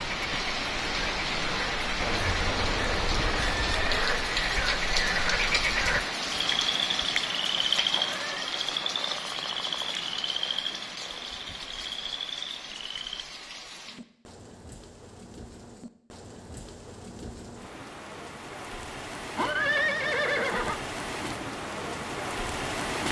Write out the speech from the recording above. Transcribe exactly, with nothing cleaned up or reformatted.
(no speech)